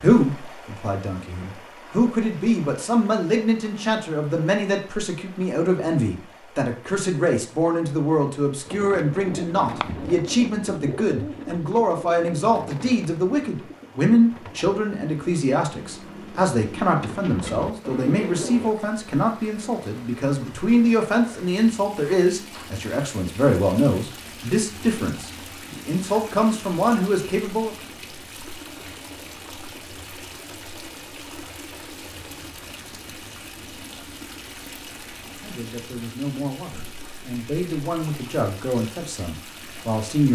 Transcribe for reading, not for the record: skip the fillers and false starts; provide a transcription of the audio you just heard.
"Who?" replied Don Quixote. "Who could it be but some malignant enchanter of the many that persecute me out of envy, that accursed race born into the world to obscure and bring to naught the achievements of the good, and glorify and exalt the deeds of the wicked, women, children, and ecclesiastics, as they cannot defend themselves, though they may receive offence, cannot be insulted, because between the offence and the insult there is, as your excellence very well knows, this difference. The insult comes from one who is capable of..." That there was no more water, and bade the one with the jug go and fetch some, while Señor